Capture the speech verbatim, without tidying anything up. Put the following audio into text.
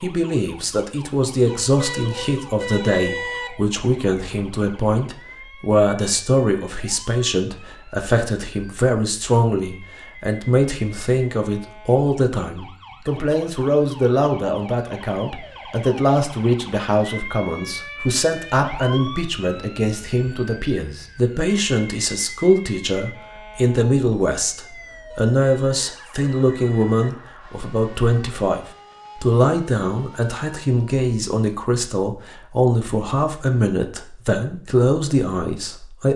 He believes that it was the exhausting heat of the day which weakened him to a point where the story of his patient affected him very strongly and made him think of it all the time. Complaints rose the louder on that account and at last reached the House of Commons, who sent up an impeachment against him to the peers. The patient is a schoolteacher in the Middle West, a nervous, thin-looking woman of about twenty-five. To lie down and had him gaze on a crystal only for half a minute, then close the eyes. I